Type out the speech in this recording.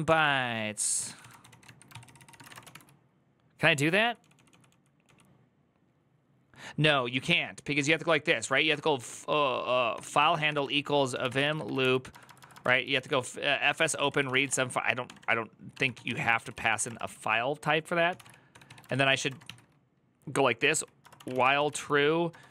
Bites. Can I do that? No, you can't, because you have to go like this, right? You have to go file handle equals a vim loop, right? You have to go fs open read some. I don't think you have to pass in a file type for that. And then I should go like this, while true,